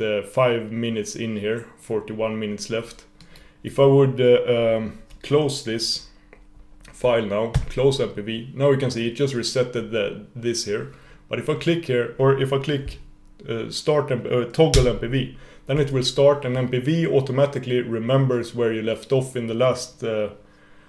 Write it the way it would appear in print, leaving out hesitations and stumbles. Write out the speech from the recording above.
5 minutes in here, 41 minutes left. If I would close this file now, close MPV, now you can see it just resetted this here. But if I click here, or if I click toggle MPV, then it will start, and MPV automatically remembers where you left off in the last